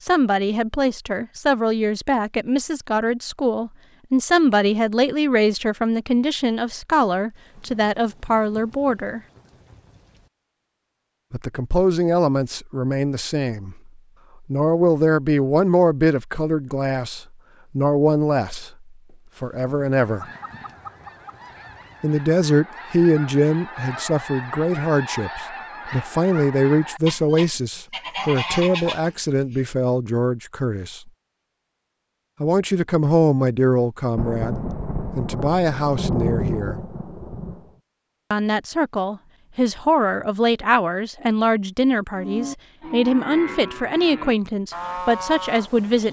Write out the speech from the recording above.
Somebody had placed her several years back at Mrs. Goddard's school, and somebody had lately raised her from the condition of scholar to that of parlor boarder. But the composing elements remain the same, nor will there be one more bit of colored glass, nor one less, forever and ever. In the desert, he and Jim had suffered great hardships, but finally they reached this oasis where a terrible accident befell George Curtis. I want you to come home, my dear old comrade, and to buy a house near here. On that circle, his horror of late hours and large dinner parties made him unfit for any acquaintance but such as would visit